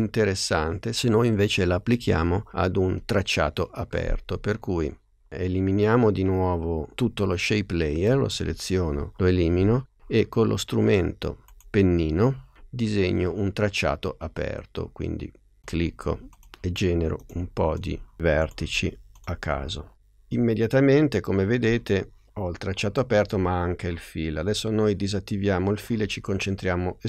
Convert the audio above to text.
interessante se noi invece l'applichiamo ad un tracciato aperto, per cui eliminiamo di nuovo tutto lo shape layer, lo seleziono, lo elimino e con lo strumento pennino disegno un tracciato aperto, quindi clicco e genero un po' di vertici a caso. Immediatamente, come vedete, ho il tracciato aperto ma anche il fill. Adesso noi disattiviamo il fill e ci concentriamo